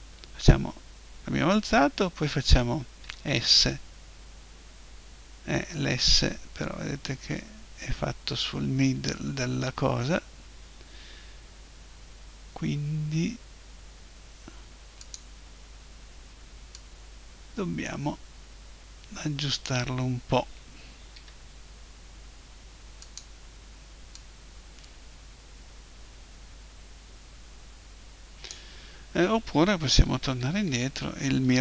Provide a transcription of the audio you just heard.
Abbiamo alzato, poi facciamo S, l'S però vedete che è fatto sul middle della cosa, quindi dobbiamo aggiustarlo un po'. Oppure possiamo tornare indietro e il